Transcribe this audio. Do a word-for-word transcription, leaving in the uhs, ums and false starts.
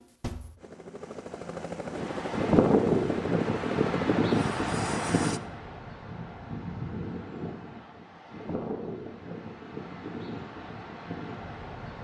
(no speech)